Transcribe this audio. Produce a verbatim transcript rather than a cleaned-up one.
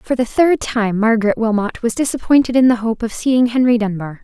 For the third time, Margaret Wilmot was disappointed in the hope of seeing Henry Dunbar.